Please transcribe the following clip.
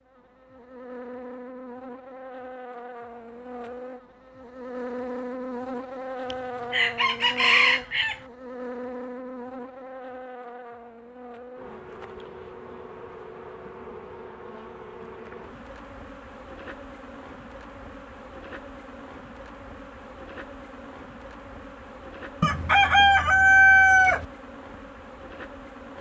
(no speech)